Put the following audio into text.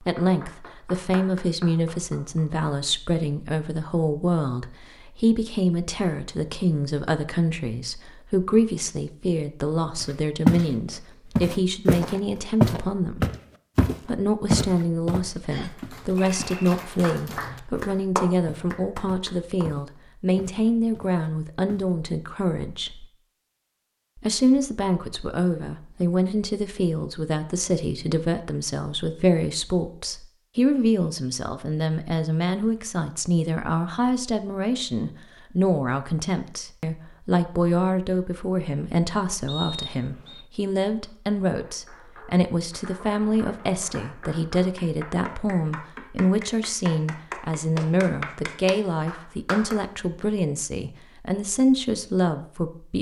At length, the fame of his munificence and valor spreading over the whole world, he became a terror to the kings of other countries, who grievously feared the loss of their dominions if he should make any attempt upon them. But notwithstanding the loss of him, the rest did not flee, but running together from all parts of the field, maintained their ground with undaunted courage. As soon as the banquets were over, they went into the fields without the city to divert themselves with various sports. He reveals himself in them as a man who excites neither our highest admiration nor our contempt. Like Boiardo before him and Tasso after him, he lived and wrote, and it was to the family of Este that he dedicated that poem in which are seen, as in a mirror, the gay life, the intellectual brilliancy, and the sensuous love for beauty.